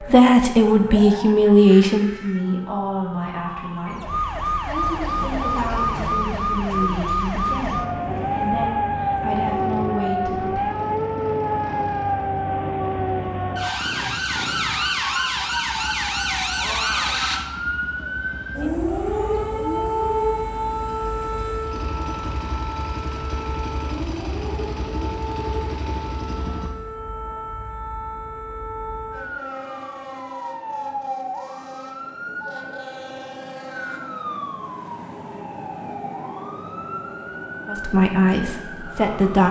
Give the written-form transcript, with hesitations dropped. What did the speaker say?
That it would be a humiliation to me all my afterlife. I wouldn't think about the whole humiliation again, and then I'd have no way to protect it. Closed my eyes, said the doctor.